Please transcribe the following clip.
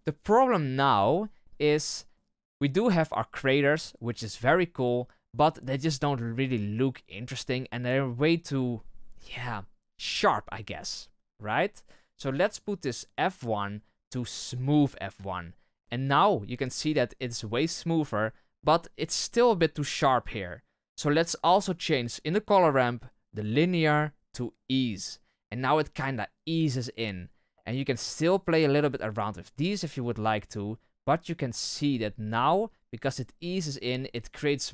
The problem now is we do have our craters, which is very cool, but they just don't really look interesting and they're way too, sharp, I guess, right? So let's put this F1 to smooth F1. And now you can see that it's way smoother, but it's still a bit too sharp here. So let's also change in the color ramp the linear to ease. And now it kind of eases in. And you can still play a little bit around with these if you would like to. But you can see that now, because it eases in, it creates